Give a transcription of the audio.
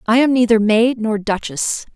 I am neither maid nor duchess.